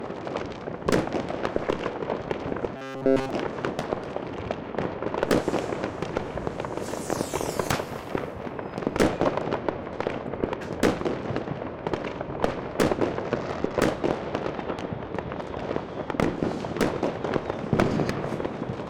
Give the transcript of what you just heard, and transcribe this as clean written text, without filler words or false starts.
(no speech)